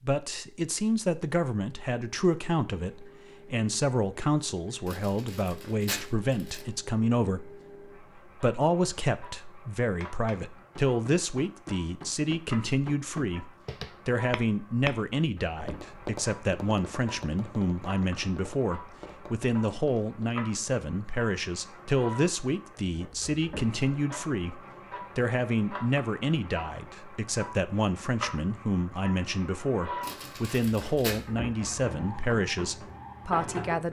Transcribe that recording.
But it seems that the government had a true account of it, and several councils were held about ways to prevent its coming over. But all was kept very private. Till this week, the city continued free, there having never any died, except that one Frenchman whom I mentioned before, within the whole 97 parishes. Till this week, the city continued free, there having never any died, except that one Frenchman whom I mentioned before, within the whole 97 parishes. Party gathered